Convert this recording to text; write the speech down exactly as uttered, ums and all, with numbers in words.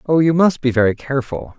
Oh, you must be very careful.